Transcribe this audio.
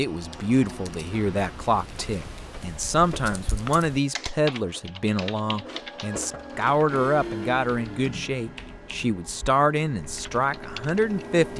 It was beautiful to hear that clock tick, and sometimes when one of these peddlers had been along and scoured her up and got her in good shape, she would start in and strike 150